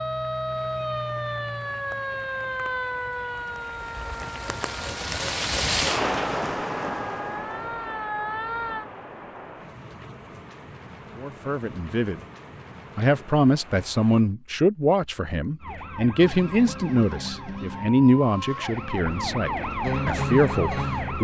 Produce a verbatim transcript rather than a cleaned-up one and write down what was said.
More fervent and vivid. I have promised that someone should watch for him and give him instant notice if any new object should appear in sight. A fearful